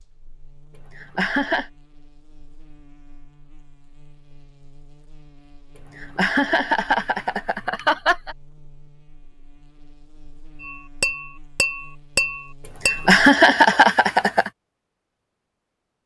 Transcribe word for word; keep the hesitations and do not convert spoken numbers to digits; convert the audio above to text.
(no speech)